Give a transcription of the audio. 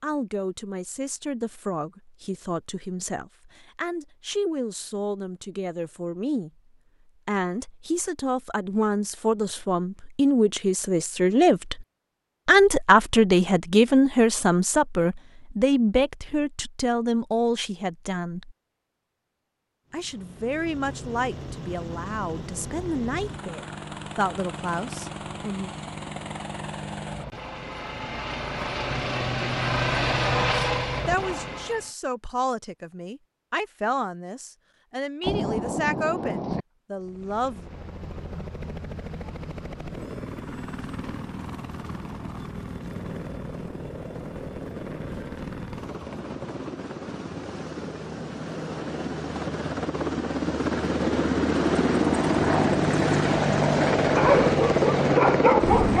"I'll go to my sister the frog," he thought to himself, "and she will sew them together for me." And he set off at once for the swamp in which his sister lived. And after they had given her some supper, they begged her to tell them all she had done. "I should very much like to be allowed to spend the night there," thought Little Klaus. "That was just so politic of me. I fell on this, and immediately the sack opened. The love..."